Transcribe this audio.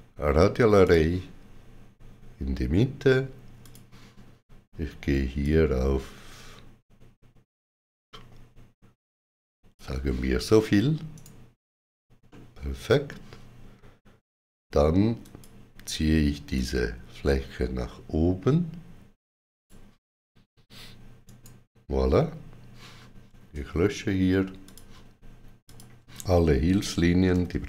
Radialerei in die Mitte. Ich gehe hier auf, sagen wir so viel. Perfekt. Dann ziehe ich diese Fläche nach oben. Voilà. Ich lösche hier alle Hilfslinien, die